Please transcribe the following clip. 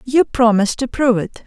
You promised to prove it.